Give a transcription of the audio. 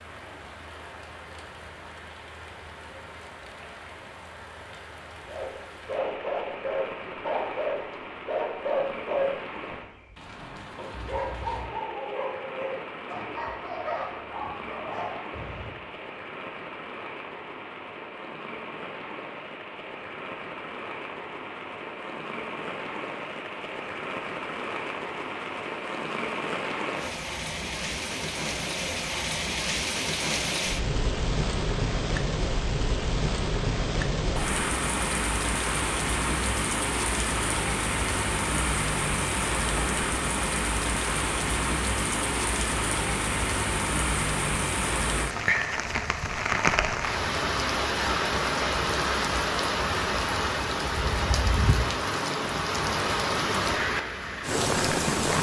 (no speech)